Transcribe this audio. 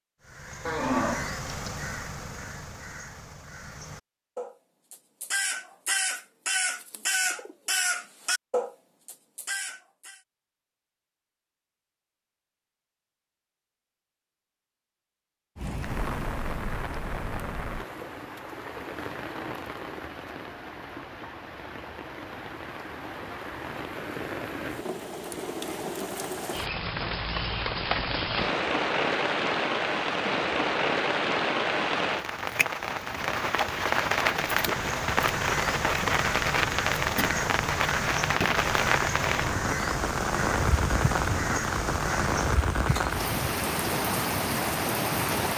(no speech)